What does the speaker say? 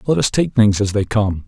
Let us take things as they come.